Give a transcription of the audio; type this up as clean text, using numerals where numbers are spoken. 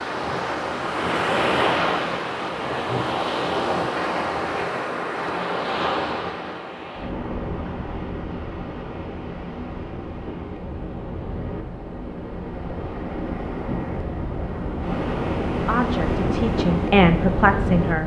Object of teaching and perplexing her.